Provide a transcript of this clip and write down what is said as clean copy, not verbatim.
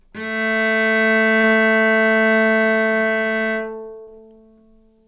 (no speech)